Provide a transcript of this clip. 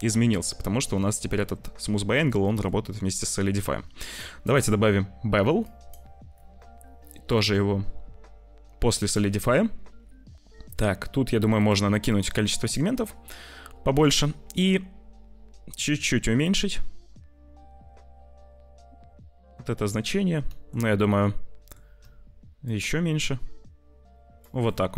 изменился, потому что у нас теперь этот Smooth by Angle, он работает вместе с Solidify. Давайте добавим Bevel. Тоже его после Solidify. Так, тут, я думаю, можно накинуть количество сегментов побольше и чуть-чуть уменьшить вот это значение. Ну, я думаю, еще меньше. Вот так вот.